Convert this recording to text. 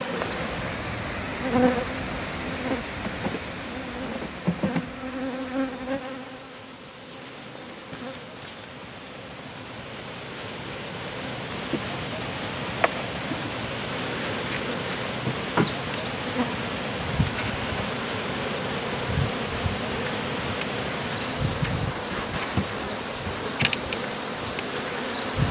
(no speech)